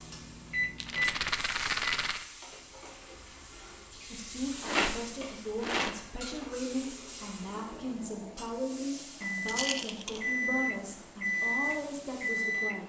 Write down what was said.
It feels like just a room with special railings and napkins and towel mint and bowls and coffee burners and all else that was required.